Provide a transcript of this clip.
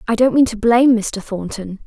I don't mean to blame Mr. Thornton.